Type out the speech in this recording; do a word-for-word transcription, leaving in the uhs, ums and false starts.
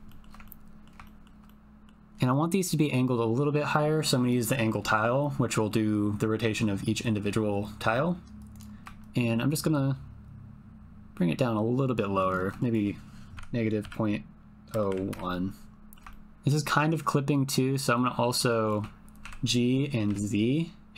And I want these to be angled a little bit higher, so I'm going to use the angle tile, which will do the rotation of each individual tile. And I'm just going to bring it down a little bit lower, maybe negative zero point zero one. This is kind of clipping too, so I'm going to also G and Z